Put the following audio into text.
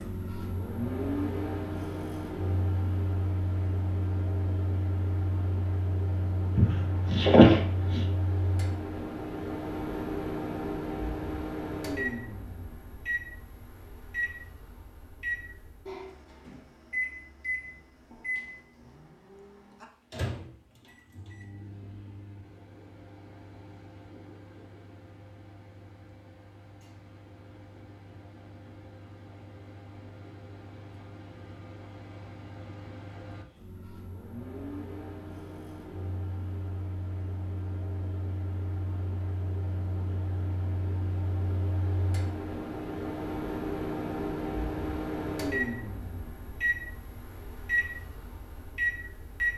(no speech)